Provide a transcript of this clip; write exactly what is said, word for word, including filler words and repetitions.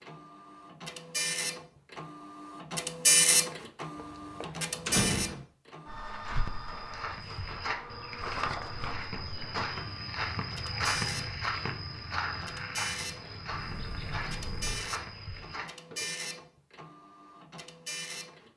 (no speech)